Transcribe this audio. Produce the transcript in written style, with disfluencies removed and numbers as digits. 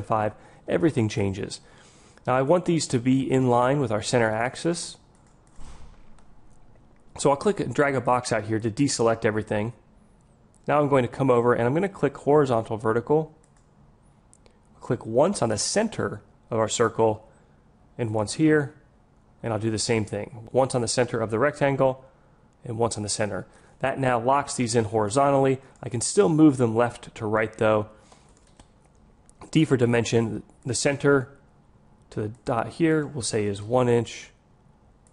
5, everything changes. Now I want these to be in line with our center axis. So I'll click and drag a box out here to deselect everything. Now I'm going to come over and I'm going to click horizontal vertical. Click once on the center of our circle and once here, and I'll do the same thing. Once on the center of the rectangle and once on the center. That now locks these in horizontally. I can still move them left to right though. D for dimension, the center to the dot here we'll say is 1 inch